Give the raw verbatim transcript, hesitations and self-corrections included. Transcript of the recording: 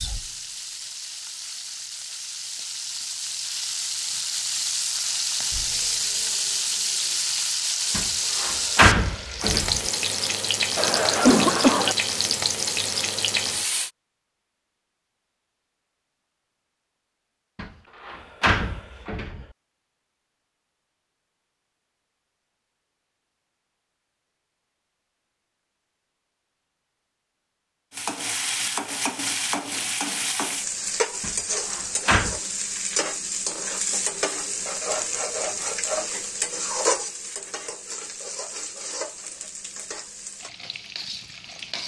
(no speech)